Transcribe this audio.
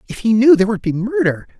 If he knew, there would be murder.